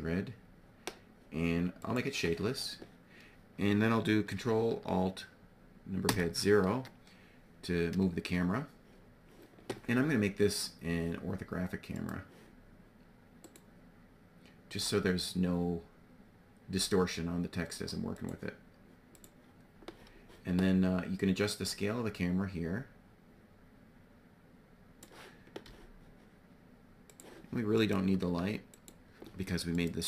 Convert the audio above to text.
red, and I'll make it shadeless, and then I'll do Control Alt number pad 0 to move the camera, and I'm going to make this an orthographic camera just so there's no distortion on the text as I'm working with it. And then you can adjust the scale of the camera here. We really don't need the light because we made this